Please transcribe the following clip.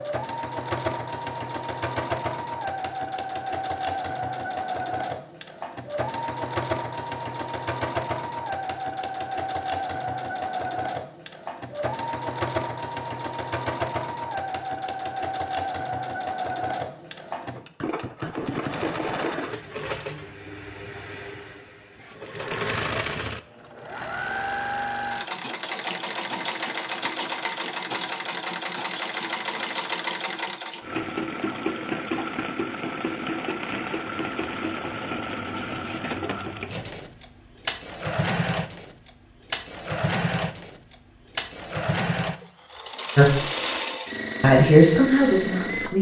Here somehow does not